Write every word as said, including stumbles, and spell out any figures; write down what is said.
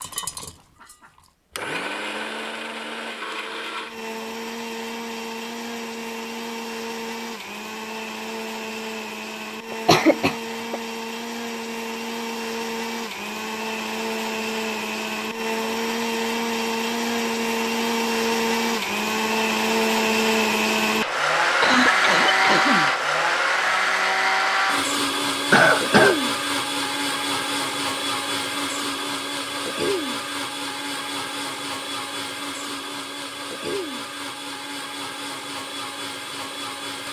(no speech)